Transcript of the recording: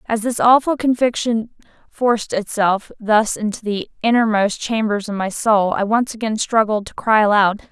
As this awful conviction forced itself thus into the innermost chambers of my soul, I once again struggled to cry aloud,